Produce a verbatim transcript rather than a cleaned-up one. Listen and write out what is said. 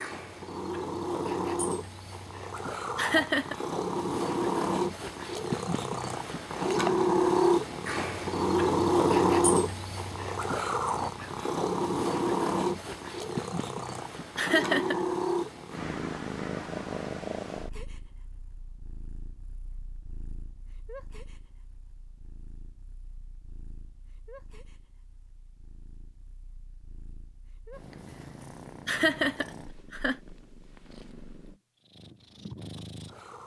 (no speech)